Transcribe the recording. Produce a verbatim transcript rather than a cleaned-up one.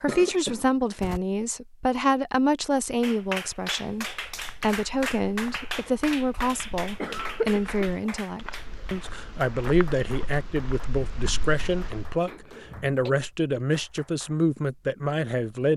Her features resembled Fanny's, but had a much less amiable expression, and betokened, if the thing were possible, an inferior intellect. I believe that he acted with both discretion and pluck, and arrested a mischievous movement that might have led